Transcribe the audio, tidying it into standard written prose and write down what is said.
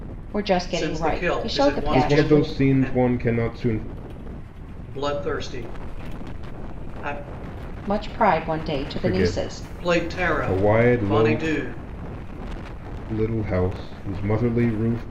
We're just getting right. You showed the past. It's one of those scenes one cannot soon. Bloodthirsty. Much pride one day to the nieces. Played Tara. A wide, low, little house whose motherly roof